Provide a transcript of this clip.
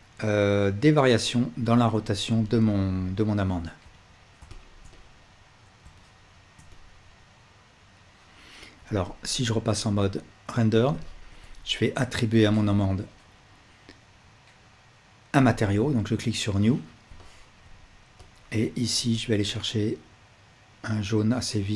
des variations dans la rotation de mon amande. Alors, si je repasse en mode render, je vais attribuer à mon amande un matériau. Donc, je clique sur New. Et ici, je vais aller chercher un jaune assez vif.